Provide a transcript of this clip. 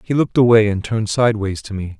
He looked away and turned sideways to me.